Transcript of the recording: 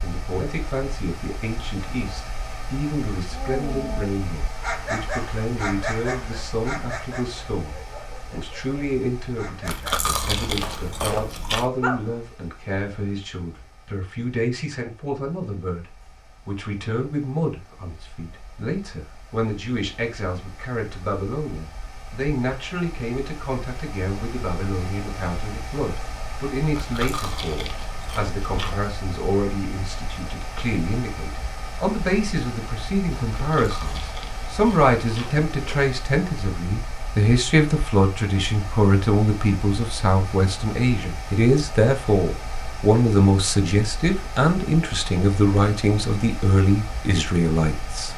In the poetic fancy of the ancient East, even the resplendent rainbow, which proclaimed the return of the sun after the storm, was truly interpreted as evidence of God's fatherly love and care for his children. After a few days he sent forth another bird, which returned with mud on its feet. Later, when the Jewish exiles were carried to Babylonia, they naturally came into contact again with the Babylonian account of the flood, but in its later form, as the comparisons already instituted clearly indicate. On the basis of the preceding comparisons, some writers attempt to trace tentatively the history of the flood tradition current to all the peoples of southwestern Asia. It is, therefore, one of the most suggestive and interesting of the writings of the early Israelites.